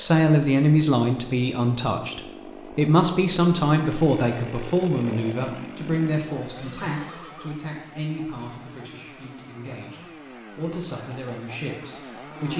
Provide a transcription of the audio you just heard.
sail of the enemy's line to be untouched. It must be some time before they could perform a manoeuvre to bring their force compact to attack any part of the British fleet engaged, or to succour their own ships, which